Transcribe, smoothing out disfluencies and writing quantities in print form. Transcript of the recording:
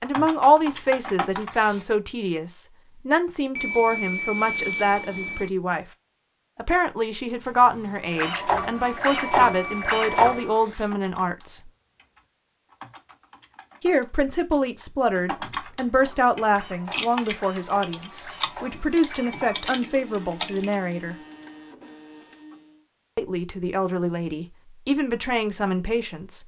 and among all these faces that he found so tedious, none seemed to bore him so much as that of his pretty wife. Apparently she had forgotten her age, and by force of habit employed all the old feminine arts. Here Prince Hippolyte spluttered, and burst out laughing long before his audience, which produced an effect unfavorable to the narrator. Slightly to the elderly lady, even betraying some impatience,